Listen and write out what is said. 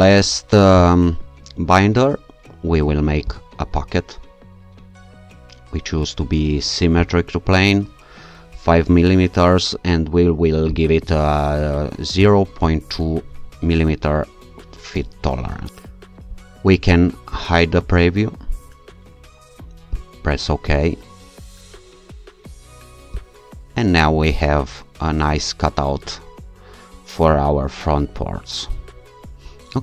last binder we will make a pocket. We choose to be symmetric to plane, 5 mm, and we will give it a 0.2 mm fit tolerance. We can hide the preview, press OK, and now we have a nice cutout for our front ports.